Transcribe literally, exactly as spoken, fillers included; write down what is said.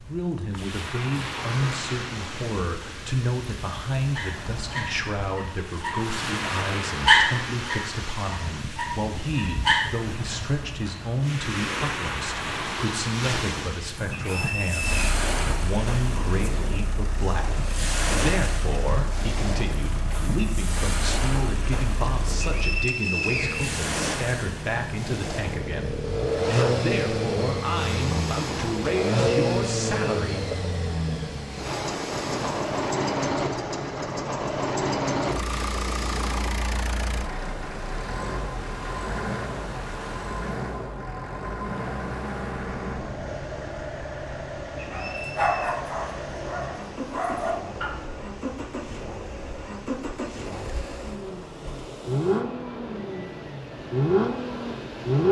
thrilled him with a vague, uncertain horror to note that behind the dusky shroud there were ghostly eyes intently fixed upon him, while he, though he stretched his own to the utmost, could see nothing but a spectral hand, one great heap of black. Therefore, he continued, leaping from the stool and giving Bob such a dig in the waistcoat that he staggered back into the tank again. And therefore, I am about to raise your salary.